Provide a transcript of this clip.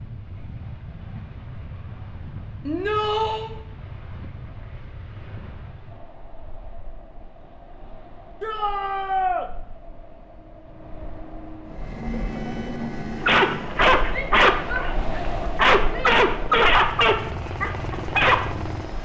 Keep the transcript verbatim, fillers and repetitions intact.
No! Stop!